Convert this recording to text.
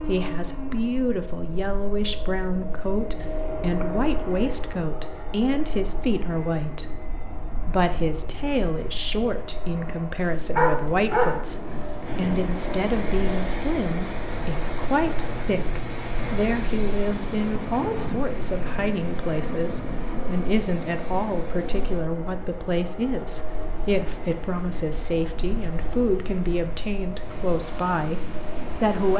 He has a beautiful yellowish brown coat and white waistcoat, and his feet are white. But his tail is short in comparison with Whitefoot's, and instead of being slim, is quite thick. There he lives in all sorts of hiding places, and isn't at all particular what the place is. If it promises safety and food can be obtained close by, that whoever